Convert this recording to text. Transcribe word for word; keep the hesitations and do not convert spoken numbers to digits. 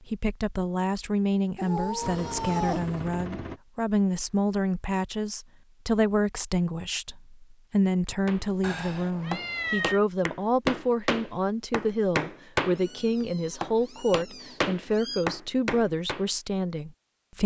He picked up the last remaining embers that had scattered on the rug, rubbing the smouldering patches till they were extinguished, and then turned to leave the room. He drove them all before him on to the hill, where the King and his whole court and Ferko's two brothers were standing.